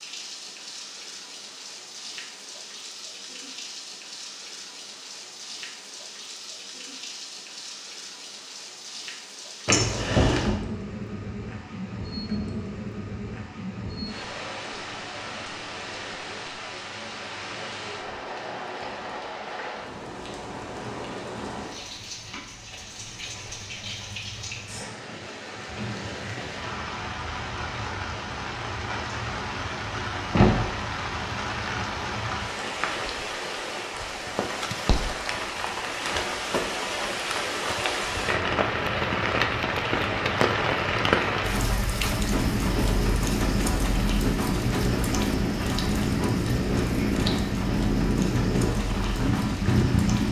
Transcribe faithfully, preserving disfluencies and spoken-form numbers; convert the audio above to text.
(no speech)